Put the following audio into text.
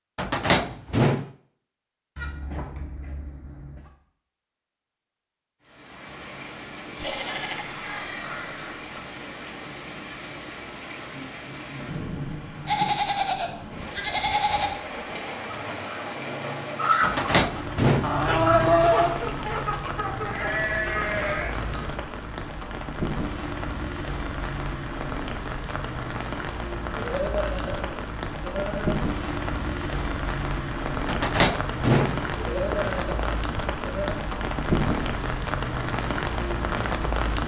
(no speech)